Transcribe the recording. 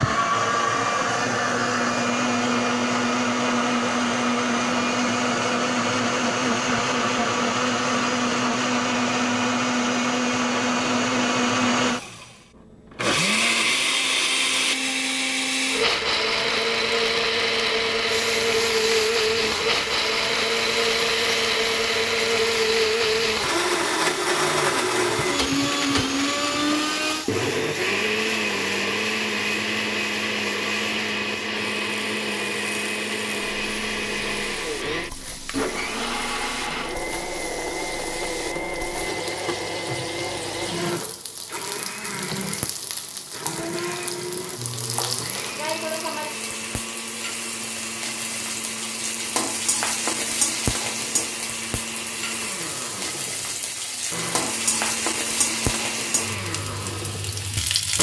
(no speech)